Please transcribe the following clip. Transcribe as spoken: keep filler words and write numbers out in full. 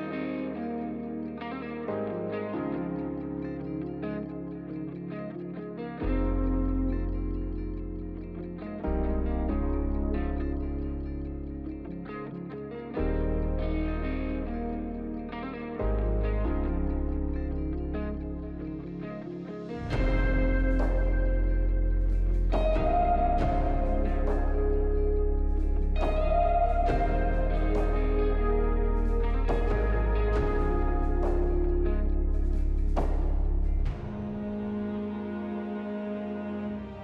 (no speech)